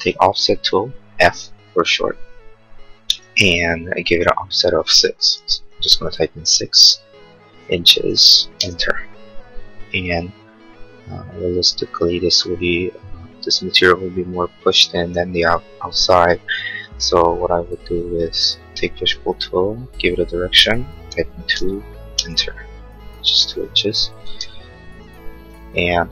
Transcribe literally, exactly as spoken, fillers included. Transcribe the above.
take offset tool, F for short, and I give it an offset of six. So I'm just going to type in six inches, enter, and uh, realistically this will be uh, this material will be more pushed in than the out outside. So what I would do is take fishbowl tool, give it a direction, type in two, enter, just two inches, and